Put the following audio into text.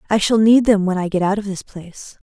I shall need them when I get out of this place.